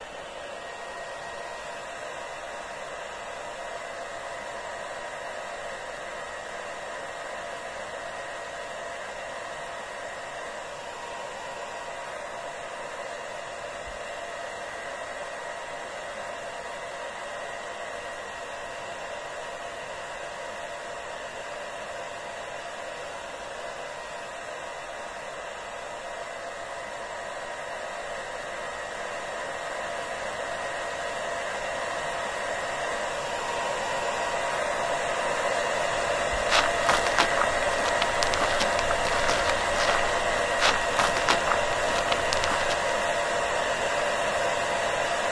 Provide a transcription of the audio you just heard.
(no speech)